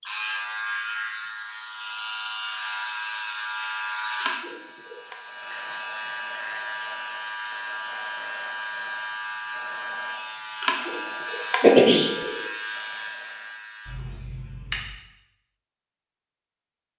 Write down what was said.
(no speech)